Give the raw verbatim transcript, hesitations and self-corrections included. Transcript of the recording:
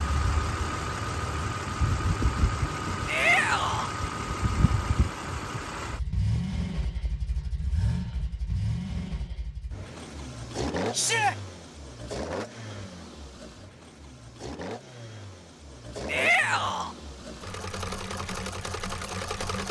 Shit!